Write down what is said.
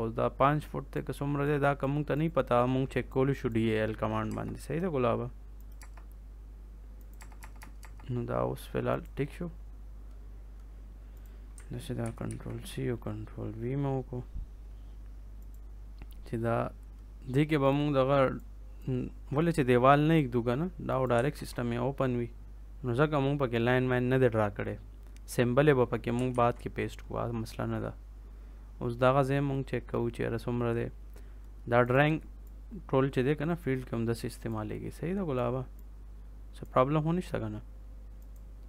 दा 5 फुट ते कसुमरे दे दा कम त नहीं पता मुंग चेक कोलू शु DAL कमांड बांध सही तो गुलाब नु दा उस फिलहाल ठीक शो सीधा कंट्रोल C और कंट्रोल V में को सीधा देखिए बमुंग दगा बोले चे देवाल नहीं दूगा ना डाउ डायरेक्ट सिस्टम में ओपन भी नुजा का मुंग पके लाइन मैन न दे ड्रा करे सिंबल है पके मुंग बात के पेस्ट को आज मसला न दा उस दागा जे मुंग चेक कऊ चे रसुमरा दे दा ड्राइंग ट्रोल चे दे ना फील्ड के अंदर से इस्तेमाल लेगी सही था गुलाबा सब प्रॉब्लम होनी सका ना